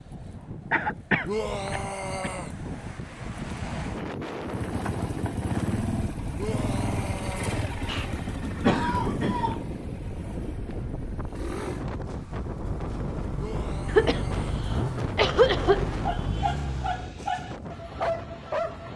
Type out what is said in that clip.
(no speech)